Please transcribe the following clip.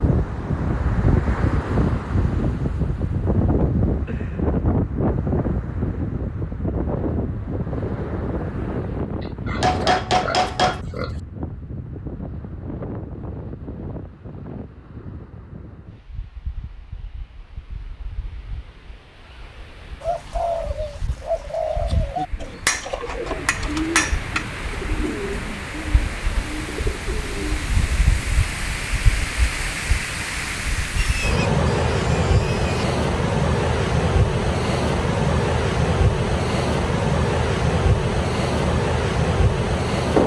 (no speech)